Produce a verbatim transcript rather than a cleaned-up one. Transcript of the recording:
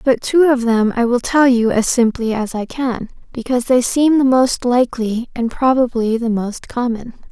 But two of them I will tell you as simply as I can, because they seem the most likely and probably the most common.